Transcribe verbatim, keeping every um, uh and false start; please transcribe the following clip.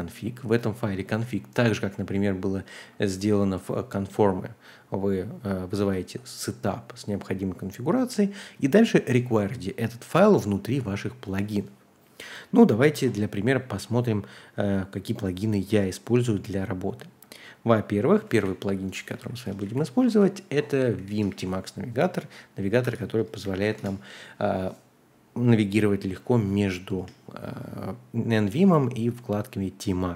config. В этом файле config, так же, как, например, было сделано в conform, вы вызываете setup с необходимой конфигурацией, и дальше required этот файл внутри ваших плагинов. Ну, давайте для примера посмотрим, какие плагины я использую для работы. Во-первых, первый плагинчик, который мы с вами будем использовать, это Vim Tmax навигатор, навигатор, который позволяет нам э, навигировать легко между э, Nvim и вкладками Tmax.